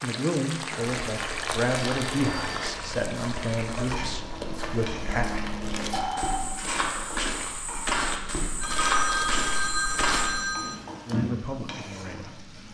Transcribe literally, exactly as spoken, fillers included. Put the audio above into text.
Magruin shows like rad little beehives set in unplanned groups with pack. Republic.